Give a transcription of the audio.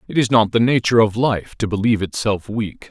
It is not the nature of life to believe itself weak.